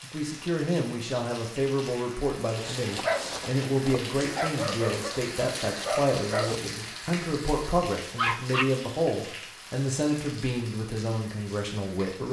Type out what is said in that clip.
If we secure him, we shall have a favorable report by the committee, and it will be a great thing to be able to state that fact quietly and to report progress from the committee of the whole. And the senator beamed with his own congressional wit.